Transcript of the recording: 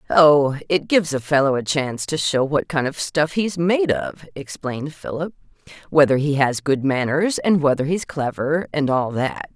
Oh, it gives a fellow a chance to show what kind of stuff he's made of, explained Philip. Whether he has good manners and whether he's clever and all that.